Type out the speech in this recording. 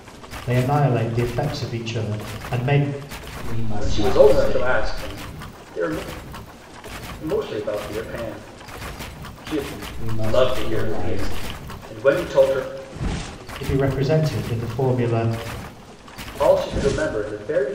They annihilate the effects of each other and make... She was old enough to ask them. They're mostly about Peter Pan. She'd love to hear these. And when he told her... to be represented in the formula... all she could remember is a very